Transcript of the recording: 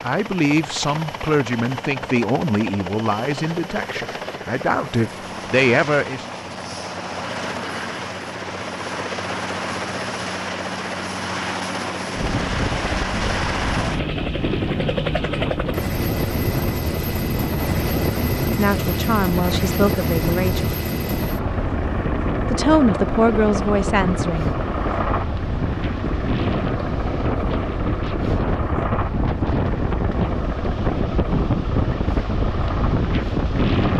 I believe some clergymen think the only evil lies in detection. I doubt if they ever... Natural charm while she spoke of Lady Rachel. The tone of the poor girl's voice answering.